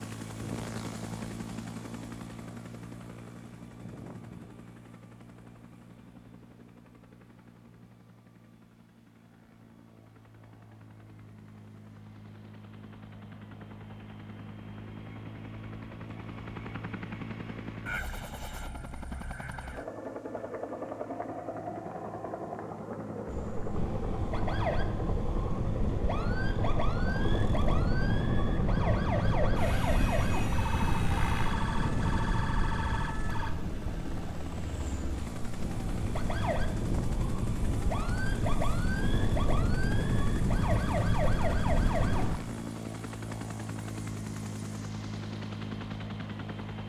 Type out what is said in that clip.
(no speech)